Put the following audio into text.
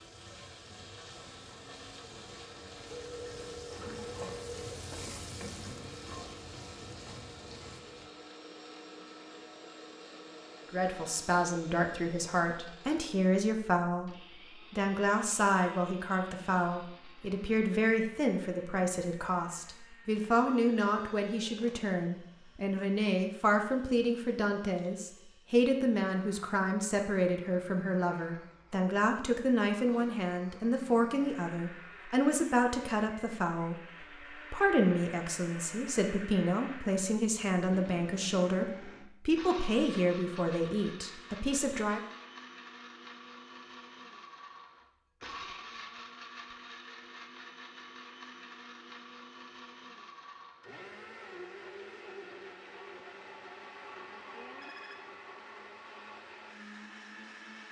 Dreadful spasm dart through his heart. And here is your fowl. Danglars sighed while he carved the fowl. It appeared very thin for the price it had cost. Villefort knew not when he should return, and Renée, far from pleading for Dantès, hated the man whose crime separated her from her lover. Danglars took the knife in one hand and the fork in the other, and was about to cut up the fowl. "Pardon me, Excellency," said Peppino, placing his hand on the banker's shoulder. "People pay here before they eat. A piece of dry..."